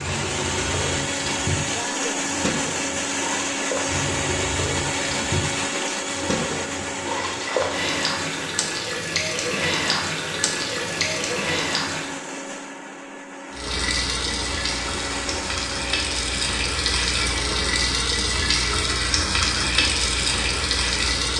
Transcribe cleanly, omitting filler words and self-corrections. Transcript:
(no speech)